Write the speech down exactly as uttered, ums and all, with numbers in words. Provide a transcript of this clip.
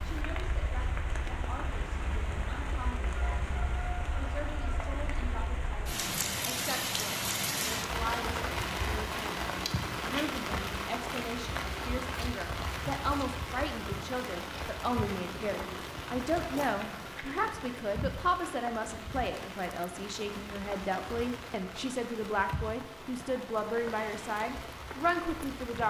That almost frightened the children, but only made good. I don't know. Perhaps we could, but Papa said I mustn't play it, replied Elsie, shaking her head doubtfully. And she said to the black boy, who stood blubbering by her side, "Run quickly for the doctor."